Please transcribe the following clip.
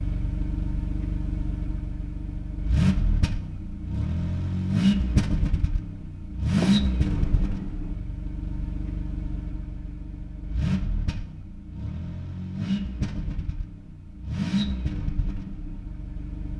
(no speech)